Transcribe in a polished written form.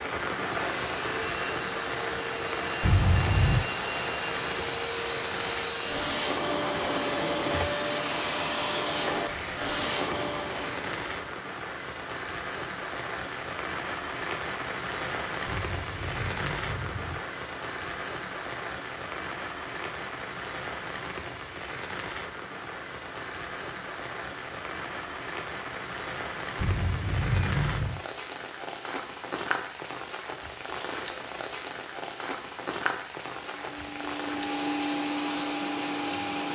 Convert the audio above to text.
(no speech)